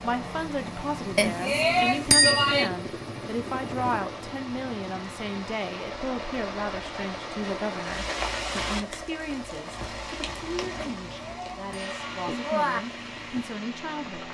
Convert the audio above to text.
My funds are deposited there, and you can understand that if I draw out 10 million on the same day, it will appear rather strange to the governor, who in experiences with a clear image, that is, loss of memory, concerning childhood.